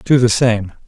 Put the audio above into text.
Do the same.